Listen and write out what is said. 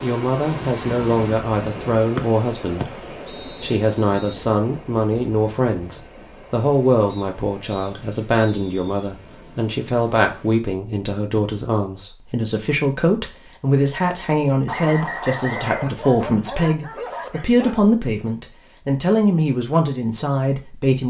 Your mother has no longer either throne or husband. She has neither son, money, nor friends. The whole world, my poor child, has abandoned your mother," and she fell back weeping into her daughter's arms. In his official coat, and with his hat hanging on his head, just as it happened to fall from its peg, appeared upon the pavement, and telling him he was wanted inside, bade him